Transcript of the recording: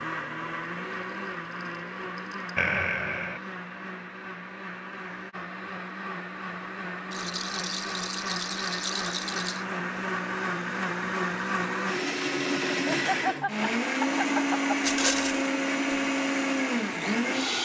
(no speech)